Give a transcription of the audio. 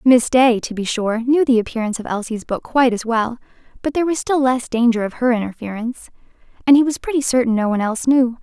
Miss Day, to be sure, knew the appearance of Elsie's book quite as well, but there was still less danger of her interference, and he was pretty certain no one else knew,